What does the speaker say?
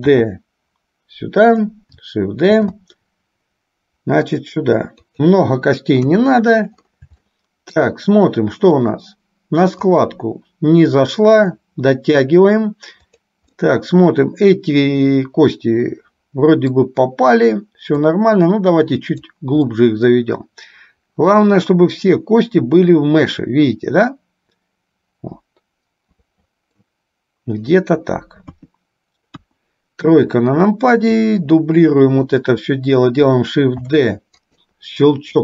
D сюда, Shift D, значит сюда. Много костей не надо. Так, смотрим, что у нас. На складку не зашла, дотягиваем. Так, смотрим, эти кости вроде бы попали, все нормально. Ну, давайте чуть глубже их заведем. Главное, чтобы все кости были в меше, видите, да? Вот. Где-то так. Тройка на нампаде, дублируем вот это все дело, делаем Shift D, щелчок.